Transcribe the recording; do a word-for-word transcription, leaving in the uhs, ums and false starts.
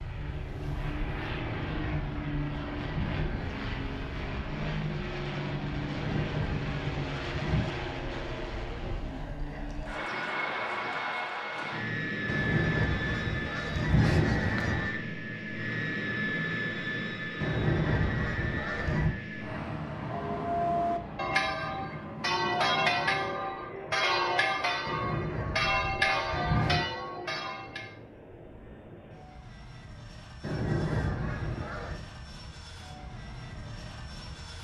(no speech)